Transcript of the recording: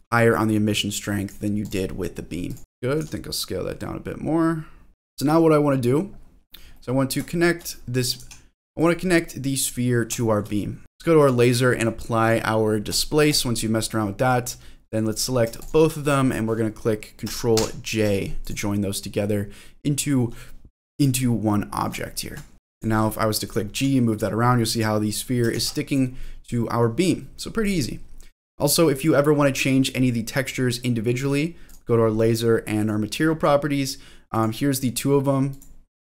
higher on the emission strength than you did with the beam. Good, I think I'll scale that down a bit more. So now what I want to do is I want to connect the sphere to our beam. Let's go to our laser and apply our displace. Once you've messed around with that, then let's select both of them and we're going to click Control J to join those together into one object here. And now if I was to click G and move that around, you'll see how the sphere is sticking to our beam. So pretty easy. Also, if you ever want to change any of the textures individually, go to our laser and our material properties. Here's the two of them.